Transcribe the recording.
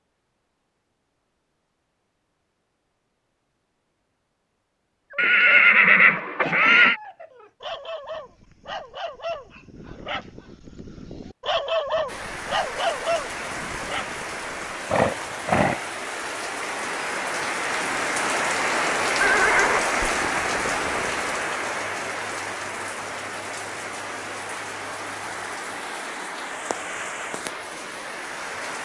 (no speech)